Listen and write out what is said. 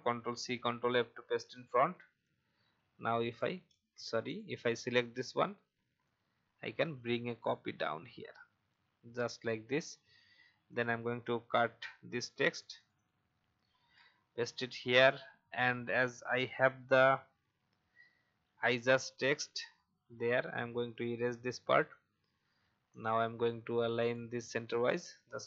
Control C, Control F to paste in front. Now if I select this one, I can bring a copy down here just like this. Then I'm going to cut this text, paste it here, and as I have the IJAS text there, I'm going to erase this part. Now I'm going to align this centerwise just